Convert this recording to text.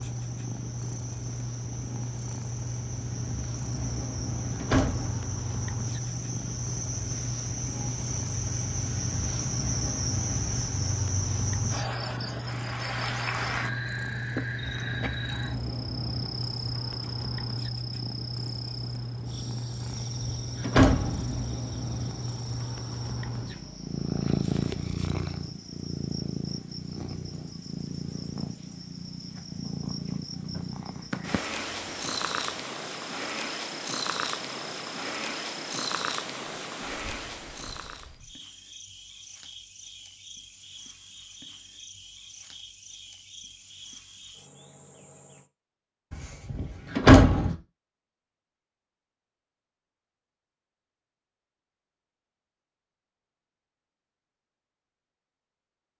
(no speech)